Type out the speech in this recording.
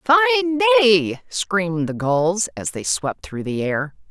"Fine day!" screamed the gulls as they swept through the air.